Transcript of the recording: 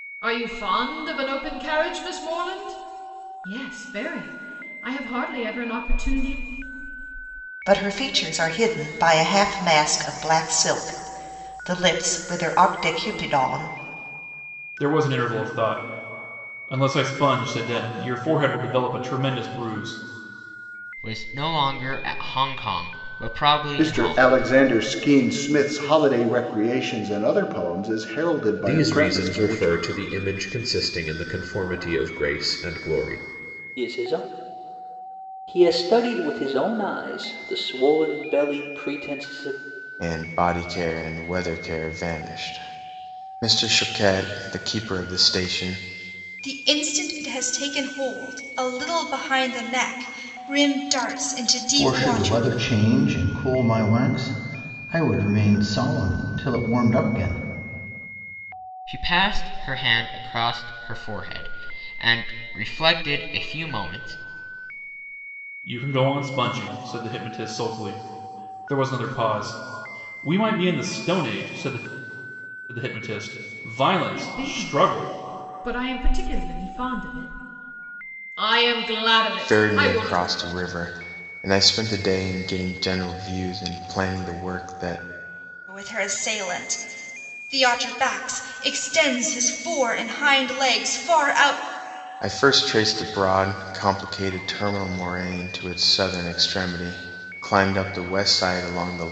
"Are you fond of an open carriage, Miss Morland?" "Yes, very. I have hardly ever an opportunity." But her features are hidden by a half mask of black silk. The lips, with their arc de Cupidon. There was an interval of thought. "Unless I sponge," said Denton, "your forehead will develop a tremendous bruise." Was no longer at Hong Kong, but probably Mr. Alexander Skene Smith's Holiday Recreations and Other Poems is heralded by these reasons refer to the image consisting in the conformity of grace and glory. Is his own. He has studied with his own eyes the swollen-bellied pretenses of... And body care and weather care vanished. Mr. Choquette, the keeper of the station. The instant it has taken hold, a little behind the neck, Grim darts into deep water. Or should the weather change and cool my wax, I would remain solemn till it warmed up again. She passed her hand across her forehead and reflected a few moments. "You can go on sponging," said the hypnotist sulkily. There was another pause. "We might be in the Stone Age," said the hypnotist. "Violence, struggle." "But I am particularly fond of it." "I am glad of it." Ferried me across the river, and I spent the day in getting general views and planning the work that... With her assailant. The otter backs, extends his fore and hind legs far out. I first traced the broad, complicated terminal moraine to its southern extremity, climbed up the west side along the